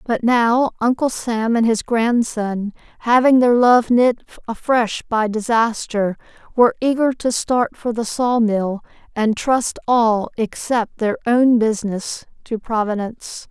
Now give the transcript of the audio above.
But now Uncle Sam and his grandson, having their love knit afresh by disaster, were eager to start for the sawmill and trust all except their own business to Providence.